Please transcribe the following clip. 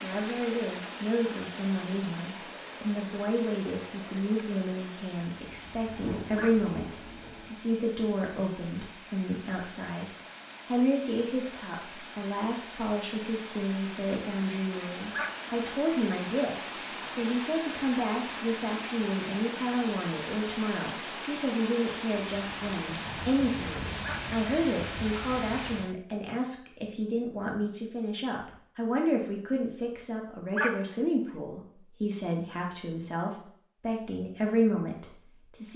Ah, there it is. Notice there's someone in here. And the boy waited with the new broom in his hand, expecting every moment to see the door opened from the outside. Henry gave his cup a last polish with his spoon and set it down dreamily. I told him I did. So he said to come back this afternoon any time I wanted, or tomorrow. He said he didn't care just when. Any time. I heard it and called after him and asked if he didn't want me to finish up. I wonder if we couldn't fix up a regular swimming pool, he said half to himself, expecting every moment to see